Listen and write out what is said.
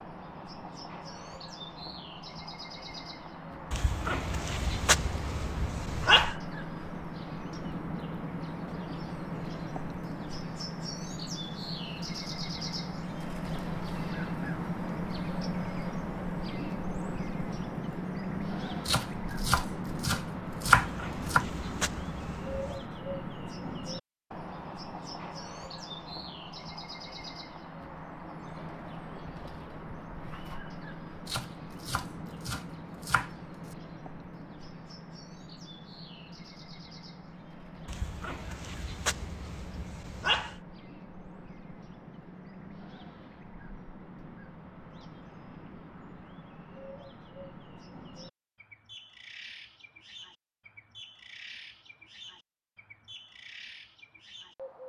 (no speech)